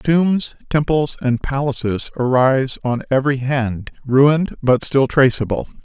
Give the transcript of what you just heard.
Tombs, temples, and palaces arise on every hand, ruined but still traceable.